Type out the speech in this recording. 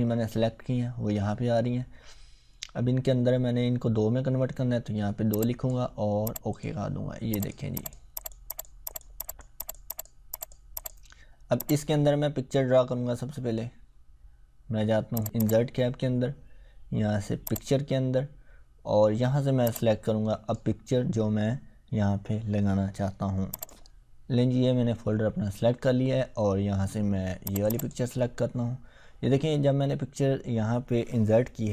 मैंने सेलेक्ट की हैं वो यहाँ पे आ रही हैं। अब इनके अंदर मैंने इनको 2 में कन्वर्ट करना है तो यहाँ पे 2 लिखूँगा और ओके कर दूँगा। ये देखें जी। अब इसके अंदर मैं पिक्चर ड्रा करूँगा। सबसे पहले मैं जाता हूँ इंसर्ट कैप के अंदर, यहाँ से पिक्चर के अंदर, और यहाँ से मैं सेलेक्ट करूँगा अब पिक्चर जो मैं यहाँ पे लगाना चाहता हूँ। लेकिन ये मैंने फ़ोल्डर अपना सेलेक्ट कर लिया है और यहाँ से मैं ये वाली पिक्चर सेलेक्ट करता हूँ। ये देखें जब मैंने पिक्चर यहाँ पे इंसर्ट की है